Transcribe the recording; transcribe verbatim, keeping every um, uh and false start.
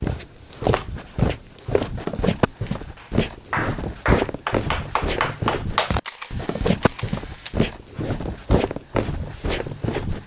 (no speech)